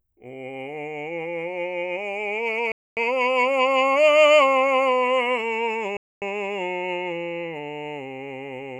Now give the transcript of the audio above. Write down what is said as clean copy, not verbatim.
(no speech)